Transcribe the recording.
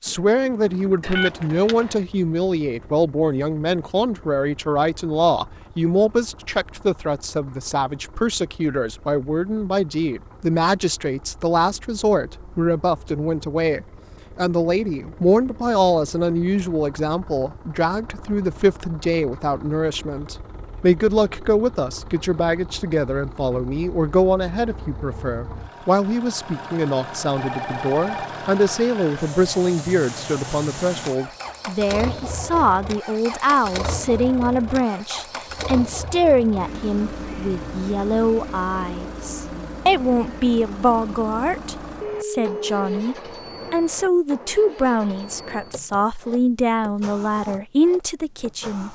swearing that he would permit no one to humiliate well-born young men contrary to right and law. Eumolpus checked the threats of the savage persecutors by word and by deed. The magistrates, the last resort, were rebuffed and went away. And the lady, mourned by all as an unusual example, dragged through the 5th day without nourishment. May good luck go with us. Get your baggage together and follow me, or go on ahead if you prefer. While he was speaking, a knock sounded at the door, and a sailor with a bristling beard stood upon the threshold. There he saw the old owl sitting on a branch and staring at him with yellow eyes. "It won't be a boggart," said Johnny. And so the 2 brownies crept softly down the ladder into the kitchen.